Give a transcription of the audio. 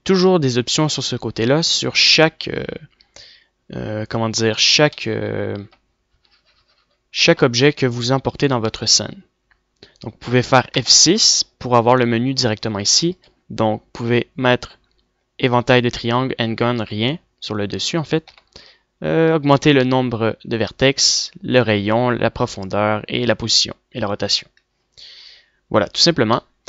toujours des options sur ce côté-là, sur chaque chaque objet que vous importez dans votre scène. Donc, vous pouvez faire F6 pour avoir le menu directement ici. Donc, vous pouvez mettre éventail de triangle, handgun, rien, sur le dessus en fait. Augmenter le nombre de vertex, le rayon, la profondeur et la position et la rotation. Voilà, tout simplement.